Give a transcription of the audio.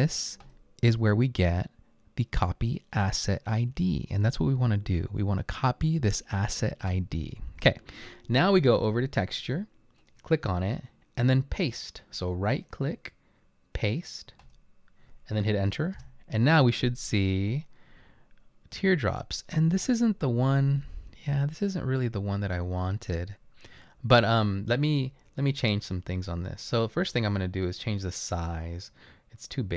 This is where we get the copy asset ID, and that's what we want to do. We want to copy this asset ID. Okay, now we go over to texture, click on it, and then paste. So right click, paste, and then hit enter. And now we should see teardrops. And this isn't the one, yeah, this isn't really the one that I wanted. But let me change some things on this. So the first thing I'm going to do is change the size. It's too big.